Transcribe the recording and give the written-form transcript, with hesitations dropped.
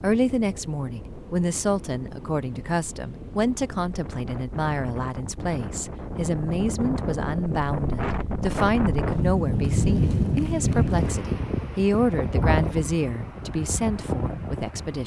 Early the next morning, when the Sultan, according to custom, went to contemplate and admire Aladdin's place, his amazement was unbounded to find that it could nowhere be seen. In his perplexity, he ordered the Grand Vizier to be sent for with expedition.